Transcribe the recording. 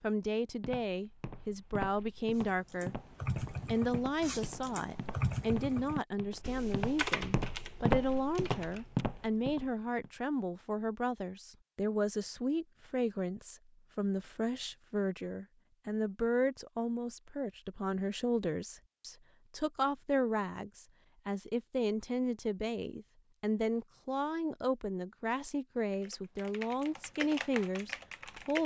From day to day his brow became darker, and Eliza saw it and did not understand the reason, but it alarmed her and made her heart tremble for her brothers. There was a sweet fragrance from the fresh verdure, and the birds almost perched upon her shoulders, took off their rags as if they intended to bathe, and then clawing open the grassy graves with their long skinny fingers, pulled